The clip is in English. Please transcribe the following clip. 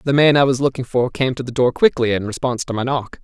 The man I was looking for came to the door quickly in response to my knock.